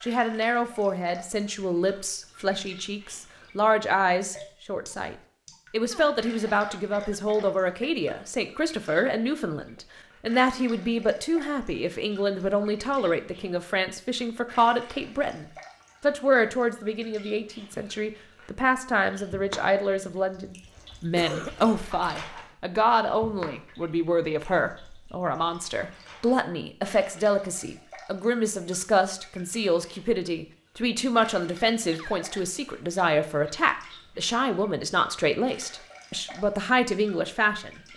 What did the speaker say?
She had a narrow forehead, sensual lips, fleshy cheeks, large eyes, short sight. It was felt that he was about to give up his hold over Acadia, St. Christopher, and Newfoundland, and that he would be but too happy if England would only tolerate the King of France fishing for cod at Cape Breton. Such were, towards the beginning of the 18th century, the pastimes of the rich idlers of London. Men, oh fie! A god only would be worthy of her, or a monster. Gluttony affects delicacy. A grimace of disgust conceals cupidity. To be too much on the defensive points to a secret desire for attack. The shy woman is not straight-laced, but the height of English fashion.